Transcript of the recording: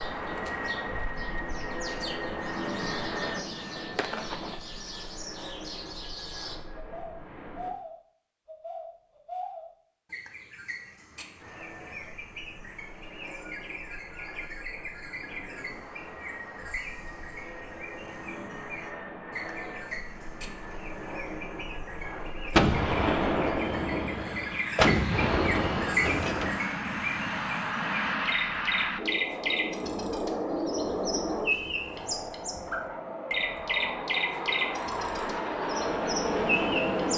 (no speech)